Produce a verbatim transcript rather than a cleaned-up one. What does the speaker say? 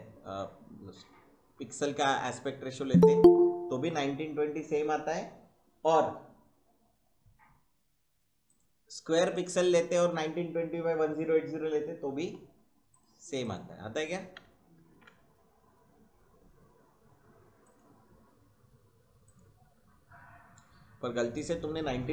Pixel का aspect ratio लेते हैं तो भी नाइनटीन ट्वेंटी सेम आता है, और स्क्वायर पिक्सल लेते हैं और nineteen twenty by one zero eight zero लेते तो भी सेम आता है। आता है क्या? पर गलती से तुमने नाइनटीन